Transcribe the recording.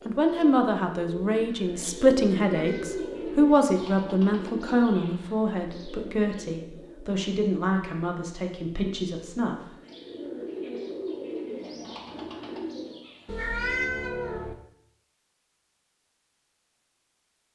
And when her mother had those raging, splitting headaches, who was it rubbed the menthol cone on the forehead but Gertie, though she didn't like her mother's taking pinches of snuff?